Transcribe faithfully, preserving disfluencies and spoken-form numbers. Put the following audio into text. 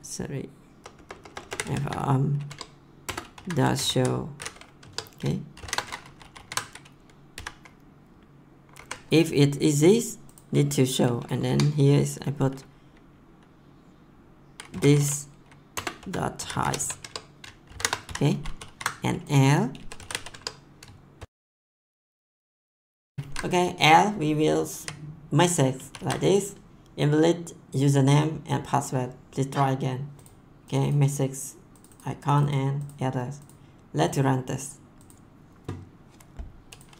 sorry, f arm does show, okay, if it exists, need to show, and then here is I put this dot height, okay, and L, okay, L we will message like this, invalid username and password. Please try again. Okay, message icon and address. Let's run this.